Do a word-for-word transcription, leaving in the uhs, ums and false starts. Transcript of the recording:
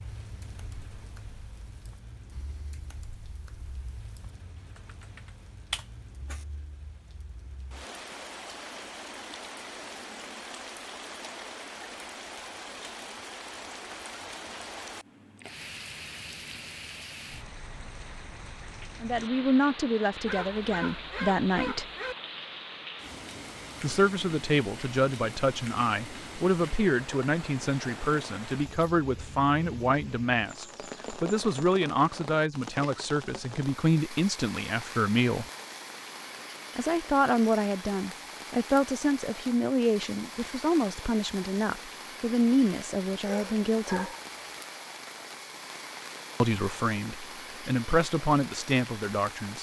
And that we were not to be left together again that night. The surface of the table, to judge by touch and eye, would have appeared to a nineteenth century person to be covered with fine white damask, but this was really an oxidized metallic surface and could be cleaned instantly after a meal. As I thought on what I had done, I felt a sense of humiliation which was almost punishment enough for the meanness of which I had been guilty. Were framed, and impressed upon it the stamp of their doctrines.